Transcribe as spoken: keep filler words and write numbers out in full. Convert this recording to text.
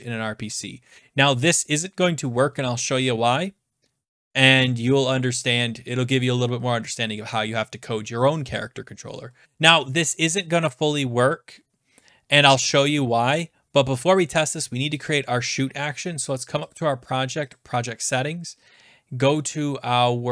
in an R P C. Now, this isn't going to work, and I'll show you why. And you'll understand, it'll give you a little bit more understanding of how you have to code your own character controller. Now, this isn't going to fully work, and I'll show you why. But before we test this, we need to create our shoot action. So let's come up to our project, project settings, go to our